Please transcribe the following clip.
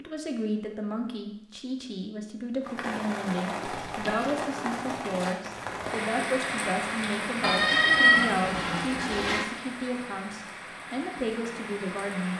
It was agreed that the monkey, Chi-Chi, was to do the cooking and mending, the dog was to sweep the floors, the dog was to dust and make the bed, and the owl, Chi-Chi, was to keep the accounts, and the pig was to do the gardening.